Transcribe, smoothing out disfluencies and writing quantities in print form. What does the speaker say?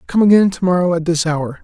Come again tomorrow at this hour.